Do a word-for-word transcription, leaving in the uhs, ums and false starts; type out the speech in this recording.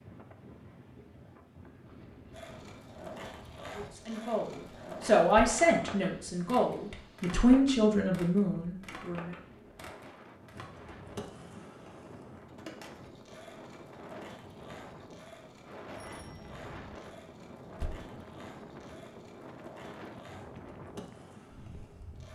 Notes and gold. So I sent notes and gold. The twin children of the moon were...